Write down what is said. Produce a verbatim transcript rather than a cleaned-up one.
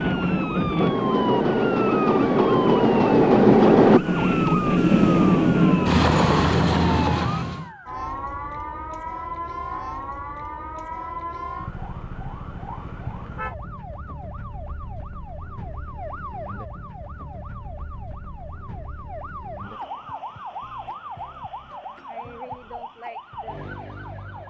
I really don't like the